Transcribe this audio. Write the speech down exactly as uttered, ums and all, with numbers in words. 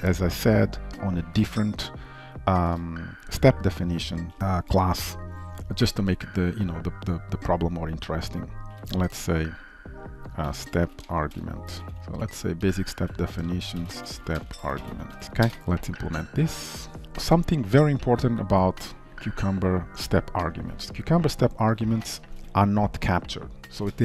as I said, on a different um, step definition uh, class, just to make the you know the, the, the problem more interesting. Let's say uh, step argument. So let's say basic step definitions, step argument. Okay, let's implement this. Something very important about Cucumber step arguments. Cucumber step arguments are not captured, so it